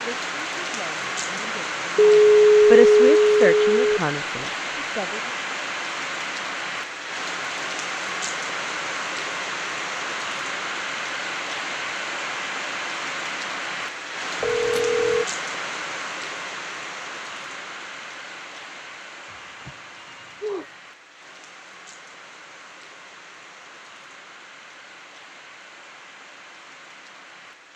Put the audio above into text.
But a swift search and reconnaissance discovered.